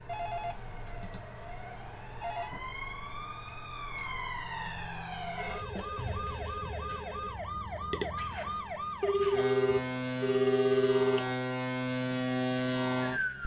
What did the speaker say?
(no speech)